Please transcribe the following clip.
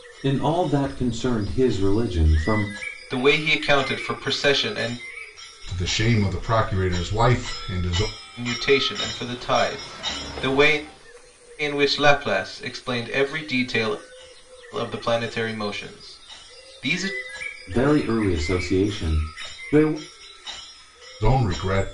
in all that concerned his religion, from the way he accounted for procession and to the shame of the procurator's wife and his own mutation, and for the tithe, the way in which Laplace explained every detail of the planetary motions. These very early association, their own regret